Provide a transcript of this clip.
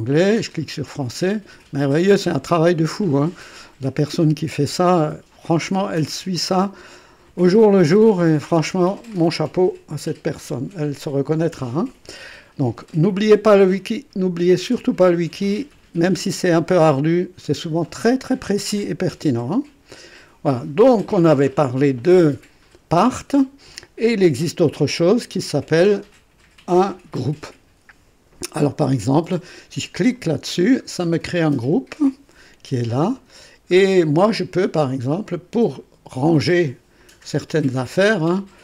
anglais, je clique sur français. Merveilleux, c'est un travail de fou, hein. La personne qui fait ça, franchement, elle suit ça au jour le jour, et franchement, mon chapeau à cette personne, elle se reconnaîtra, hein. Donc, n'oubliez pas le wiki, n'oubliez surtout pas le wiki, même si c'est un peu ardu, c'est souvent très très précis et pertinent, hein. Voilà, donc on avait parlé de part, et il existe autre chose qui s'appelle un groupe. Alors par exemple, si je clique là-dessus, ça me crée un groupe qui est là, et moi je peux par exemple, pour ranger certaines affaires, hein,